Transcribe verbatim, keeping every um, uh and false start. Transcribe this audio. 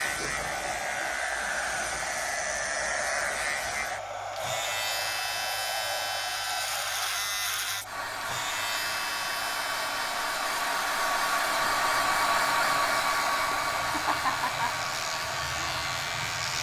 (no speech)